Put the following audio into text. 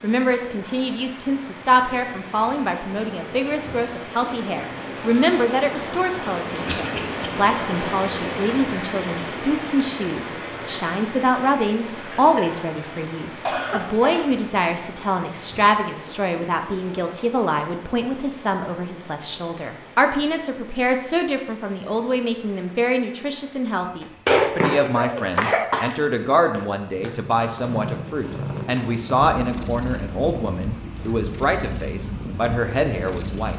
Remember, its continued use tends to stop hair from falling by promoting a vigorous growth of healthy hair. Remember that it restores color to the hair, blacks and polishes ladies' and children's boots and shoes, shines without rubbing, always ready for use. A boy who desires to tell an extravagant story without being guilty of a lie would point with his thumb over his left shoulder. Our peanuts are prepared so different from the old way, making them very nutritious and healthy. Company of my friends entered a garden one day to buy somewhat of fruit, and we saw in a corner an old woman who was bright of face, but her head hair was white.